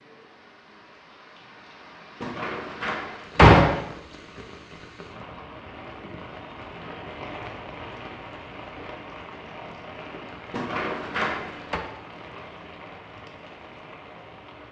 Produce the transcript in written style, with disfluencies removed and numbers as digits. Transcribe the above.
(no speech)